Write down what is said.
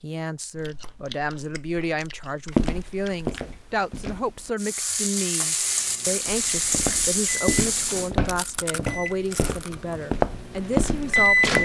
He answered, "O damsel of beauty, I am charged with many feelings. Doubts and hopes are mixed in me." Very anxious that he should open the school until Last Day while waiting for something better, and this he resolved to do.